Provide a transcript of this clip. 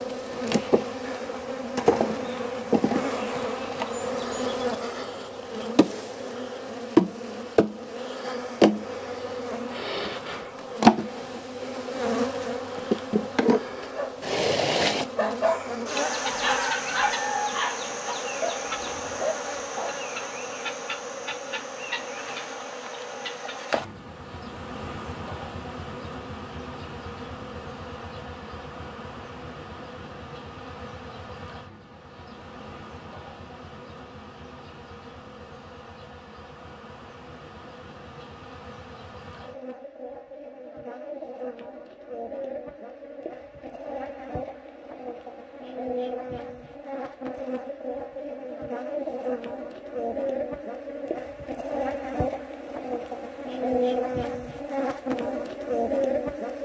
(no speech)